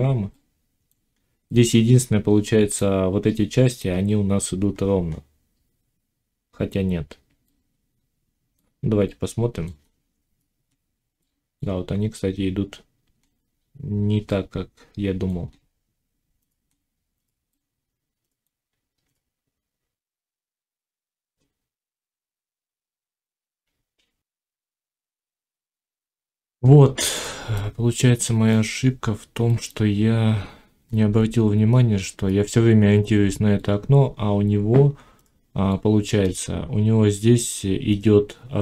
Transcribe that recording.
грамма. Здесь единственное, получается, вот эти части, они у нас идут ровно. Хотя нет. Давайте посмотрим. Да, вот они, кстати, идут не так, как я думал. Вот, получается, моя ошибка в том, что я не обратил внимания, что я все время ориентируюсь на это окно, а у него, получается, у него здесь идет